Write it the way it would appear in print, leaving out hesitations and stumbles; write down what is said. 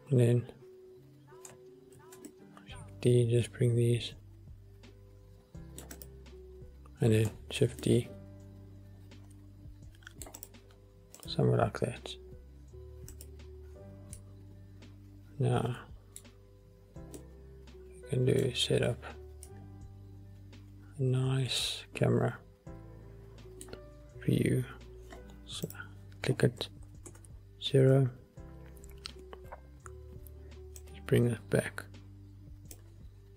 And then Shift D, just bring these. And then Shift D. Somewhere like that. Now you can do set up a nice camera view. So click it 0. Just bring it back.